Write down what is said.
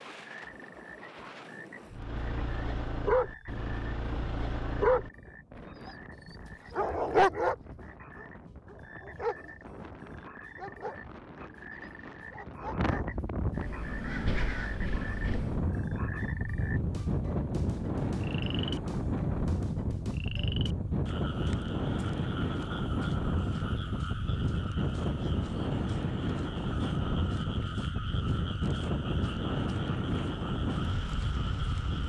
(no speech)